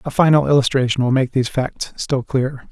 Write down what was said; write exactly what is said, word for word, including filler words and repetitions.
A final illustration will make these facts still clearer.